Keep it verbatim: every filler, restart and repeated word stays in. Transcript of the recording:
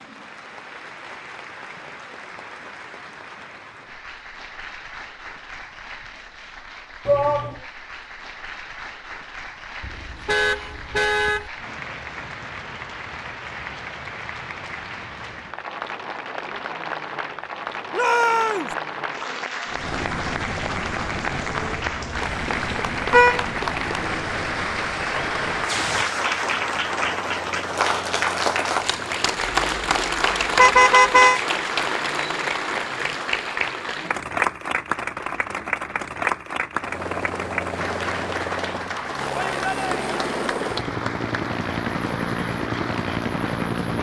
(no speech)